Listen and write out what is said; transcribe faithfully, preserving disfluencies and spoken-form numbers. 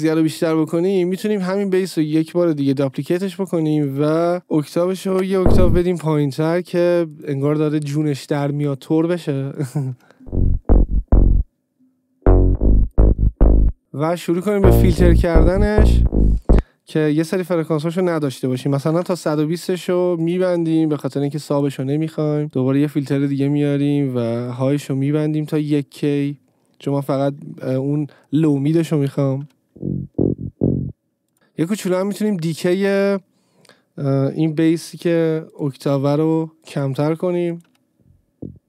رو بیشتر بکنیم میتونیم همین بیس رو یک بار دیگه داپلیکیتش بکنیم و اکتاوش رو یه اکتاو بدیم پایین‌تر که انگار داره جونش در میاد تور بشه و شروع کنیم به فیلتر کردنش که یه سری فرکانساشو نداشته باشیم. مثلا تا صد و بیست رو میبندیم به خاطر اینکه سابشو نمیخوایم، دوباره یه فیلتر دیگه میاریم و هایشو میبندیم تا یک کی چون ما فقط اون لو میدشو میخوام. یه کوچولو هم میتونیم دیکه این بیسی که اکتاو رو کمتر کنیم